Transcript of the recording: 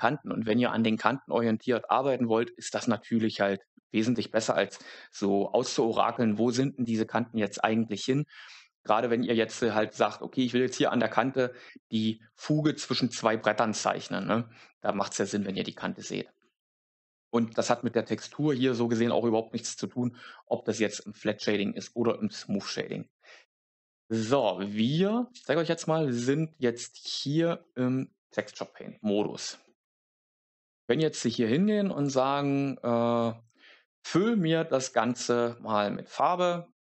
Kanten. Und wenn ihr an den Kanten orientiert arbeiten wollt, ist das natürlich halt wesentlich besser, als so auszuorakeln, wo sind denn diese Kanten jetzt eigentlich hin. Gerade wenn ihr jetzt halt sagt, okay, ich will jetzt hier an der Kante die Fuge zwischen 2 Brettern zeichnen, ne? Da macht es ja Sinn, wenn ihr die Kante seht. Und das hat mit der Textur hier so gesehen auch überhaupt nichts zu tun, ob das jetzt im Flat Shading ist oder im Smooth Shading. So, ich zeige euch jetzt mal, sind jetzt hier im Texture Paint Modus. Wenn jetzt hier hingehen und sagen, füll mir das Ganze mal mit Farbe,